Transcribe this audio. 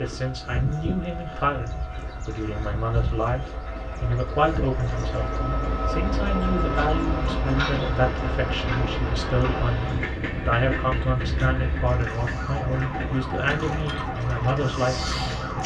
Since I knew him in private, but during my mother's life, he never quite opened himself to me. Since I knew the values and that affection which he bestowed on me, but I have come to understand in part that what I own used to anger me in my mother's life.